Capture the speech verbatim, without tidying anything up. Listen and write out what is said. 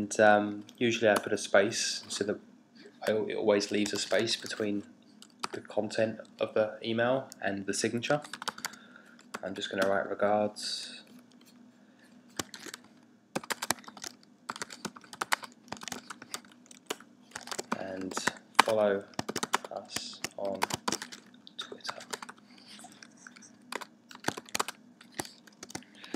And um, usually I put a space so that it always leaves a space between the content of the email and the signature. I'm just going to write regards. And follow us on Twitter.